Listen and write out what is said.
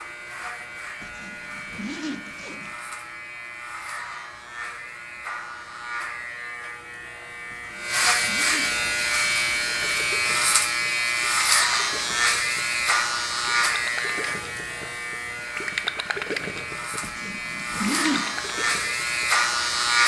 (no speech)